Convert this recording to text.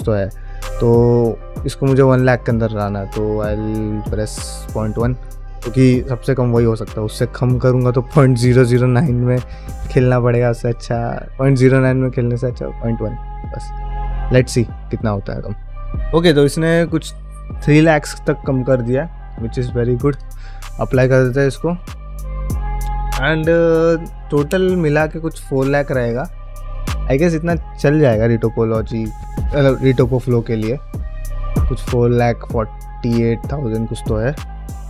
तो है, तो इसको मुझे 1 लाख के अंदर लाना है। तो आई विल प्रेस 0.1 क्योंकि सबसे कम वही हो सकता है। उससे कम करूँगा तो 0.009 में खेलना पड़ेगा। उससे अच्छा 0.09 में खेलने से अच्छा 0.1 बस। लेट्स सी कितना होता है कम। ओके, तो इसने कुछ 3 लाख तक कम कर दिया, which is very good. Apply कर देते हैं इसको एंड टोटल मिला के कुछ 4 लाख रहेगा आई गेस। इतना चल जाएगा रिटोपोलॉजी रिटोपो फ्लो के लिए। कुछ 4,48,000 कुछ तो है।